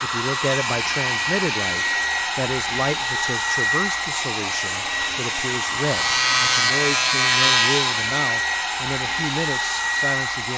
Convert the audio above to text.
If you look at it by transmitted light, that is light which has traversed the solution, it appears red, like a noise coming right near the mouth, and in a few minutes, silence again.